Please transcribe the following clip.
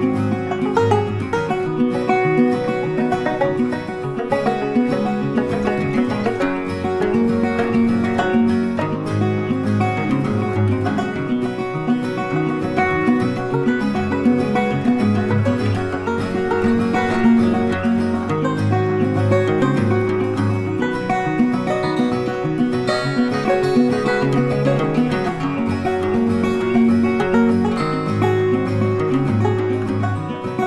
(no speech)